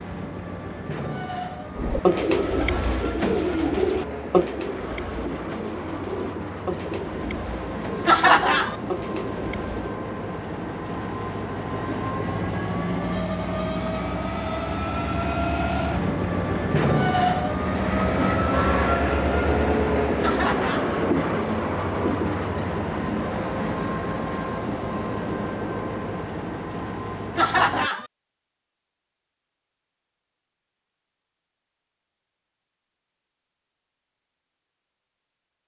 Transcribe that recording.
(no speech)